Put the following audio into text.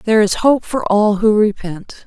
There is hope for all who repent.